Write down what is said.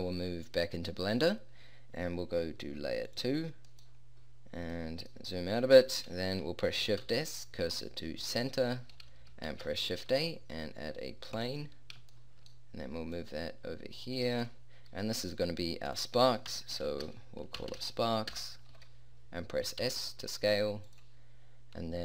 We'll move back into Blender and we'll go to layer 2 and zoom out a bit. Then we'll press Shift S, cursor to center, and press Shift A and add a plane. And then we'll move that over here, and this is going to be our sparks, so we'll call it sparks and press S to scale, and then